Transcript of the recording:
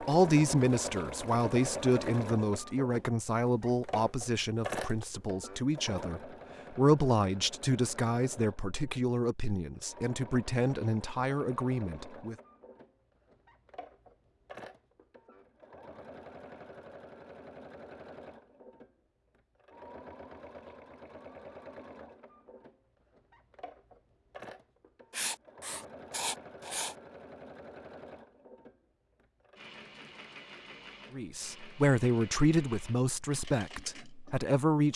All these ministers, while they stood in the most irreconcilable opposition of principles to each other, were obliged to disguise their particular opinions and to pretend an entire agreement with Greece, where they were treated with most respect, had ever reached